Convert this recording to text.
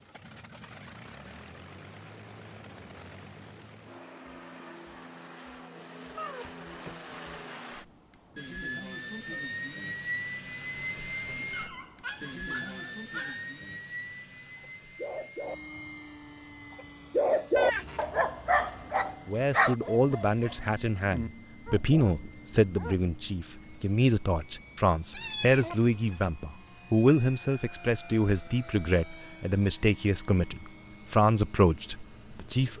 Where stood all the bandits hat in hand? Peppino, said the brigand chief, give me the torch. Franz, here is Luigi Vampa, who will himself express to you his deep regret at the mistake he has committed. Franz approached. The chief